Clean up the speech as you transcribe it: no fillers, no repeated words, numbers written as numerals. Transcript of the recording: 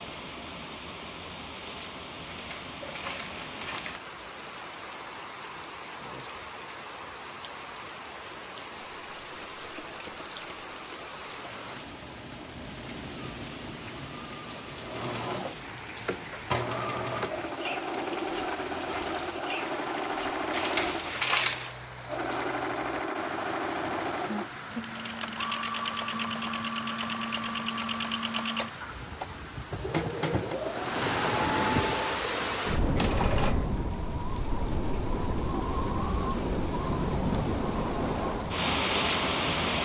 (no speech)